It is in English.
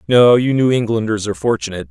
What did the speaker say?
No, you New Englanders are fortunate.